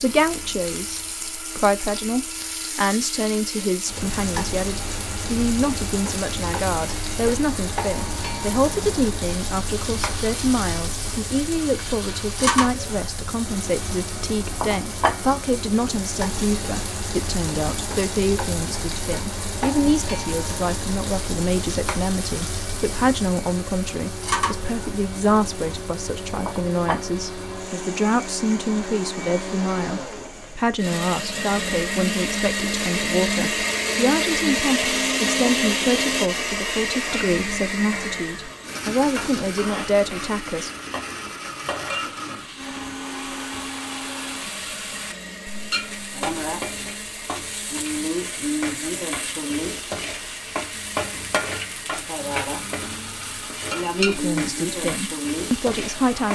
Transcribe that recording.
"The Gauchos!" cried Paganel, and, turning to his companions, he added, "You need not have been so much on our guard. There was nothing to fear." They halted at evening after a course of 30 miles, and eagerly looked forward to a good night's rest to compensate for the fatigue of the day. Thalcave did not understand Hugher, it turned out, though Théophile understood Finn. Even these petty ills of life could not ruffle the Major's equanimity, but Paganel, on the contrary, was perfectly exasperated by such trifling annoyances. As the drought seemed to increase with every mile, Paganel asked Thalcave when he expected to come to water. The Argentine tempests extend from the 34th to the 40th degree southern latitude. I rather think they did not dare to attack us. He thought it was high time